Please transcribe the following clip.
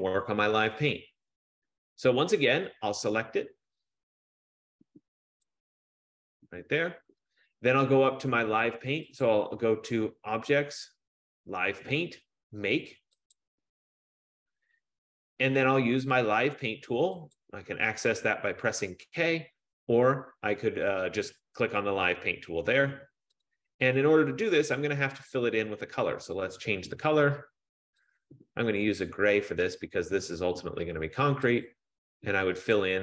work on my live pane. So once again, I'll select it right there. Then I'll go up to my live paint. So I'll go to Objects, Live Paint, Make. And then I'll use my live paint tool. I can access that by pressing K, or I could just click on the live paint tool there. And in order to do this, I'm going to have to fill it in with a color. So let's change the color. I'm going to use a gray for this because this is ultimately going to be concrete. And I would fill in